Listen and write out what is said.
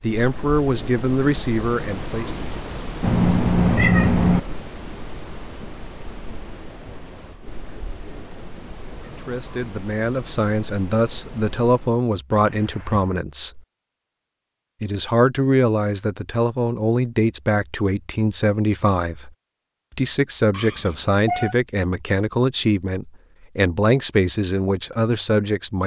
The Emperor was given the receiver and placed it. Interested the man of science, and thus the telephone was brought into prominence. It is hard to realize that the telephone only dates back to 1875. 56 subjects of scientific and mechanical achievement, and blank spaces in which other subjects might